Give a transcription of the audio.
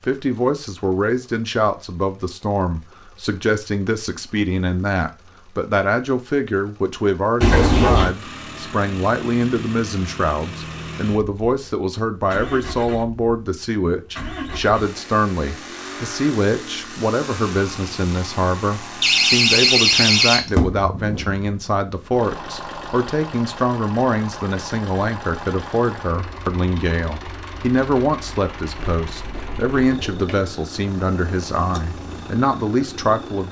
50 voices were raised in shouts above the storm, suggesting this expedient and that, but that agile figure, which we have already described, sprang lightly into the mizzen shrouds, and with a voice that was heard by every soul on board the Sea Witch, shouted sternly. The Sea Witch, whatever her business in this harbor, seemed able to transact it without venturing inside the forts, or taking stronger moorings than a single anchor could afford her hurtling gale. He never once left his post. Every inch of the vessel seemed under his eye, and not the least trifle of